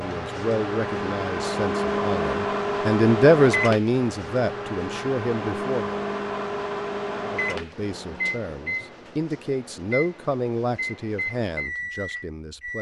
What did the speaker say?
well-recognized sense of honor, and endeavors by means of that to ensure him before him, on baser terms, indicates no cunning laxity of hand just in this place.